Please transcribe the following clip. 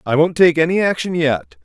I won't take any action yet.